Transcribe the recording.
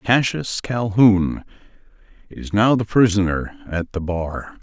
Cassius Calhoun is now the prisoner at the bar.